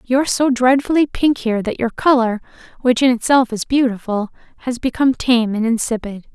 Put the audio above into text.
You're so dreadfully pink here that your color, which in itself is beautiful, has become tame and insipid.